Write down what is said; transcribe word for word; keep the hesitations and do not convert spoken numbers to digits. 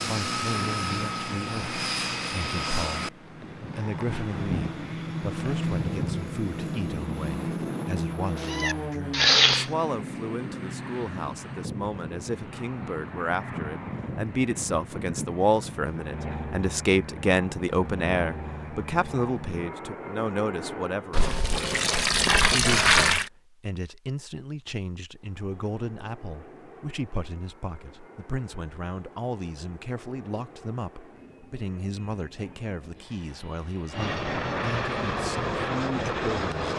find plain where we actually live," answered Paul, and the Griffin agreed, but first went to get some food to eat on the way, as it was a long journey. The swallow flew into the schoolhouse at this moment as if a kingbird were after it, and beat itself against the walls for a minute, and escaped again to the open air, but Captain Littlepage took no notice whatever of it. And it instantly changed into a golden apple, which he put in his pocket. The prince went round all these and carefully locked them up, bidding his mother take care of the keys while he was hungry, and to eat some huge boulders